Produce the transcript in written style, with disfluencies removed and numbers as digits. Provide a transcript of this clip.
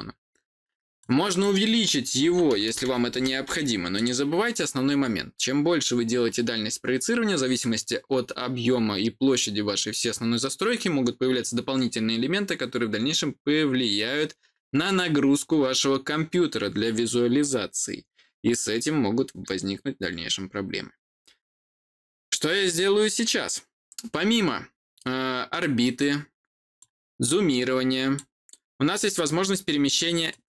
Можно увеличить его, если вам это необходимо, но не забывайте основной момент. Чем больше вы делаете дальность проецирования, в зависимости от объема и площади вашей всей основной застройки, могут появляться дополнительные элементы, которые в дальнейшем повлияют на нагрузку вашего компьютера для визуализации. И с этим могут возникнуть в дальнейшем проблемы. Что я сделаю сейчас? Помимо орбиты, зумирования, у нас есть возможность перемещения